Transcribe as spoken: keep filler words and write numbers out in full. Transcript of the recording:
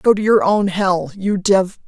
Go to your own hell, you dev